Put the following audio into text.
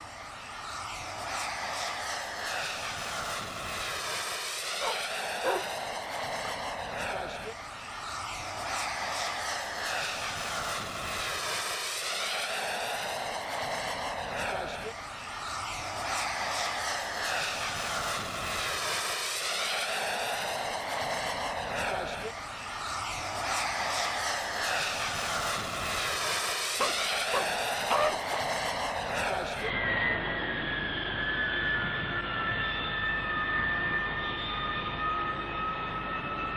(no speech)